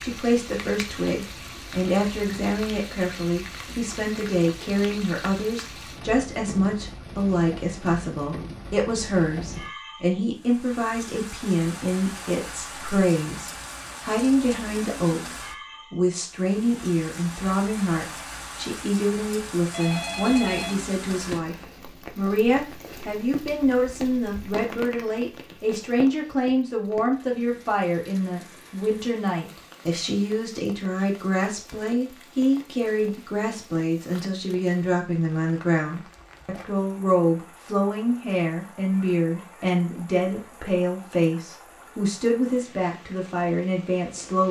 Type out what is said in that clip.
She placed the first twig, and after examining it carefully, he spent the day carrying her others just as much alike as possible. It was hers, and he improvised a paean in its praise. Hiding behind the oak, with straining ear and throbbing heart, she eagerly listened. One night he said to his wife, "Maria, have you been noticing the redbird of late? A stranger claims the warmth of your fire in the winter night." If she used a dried grass blade, he carried grass blades until she began dropping them on the ground. Spectral robe, flowing hair and beard, and dead pale face, who stood with his back to the fire and advanced slowly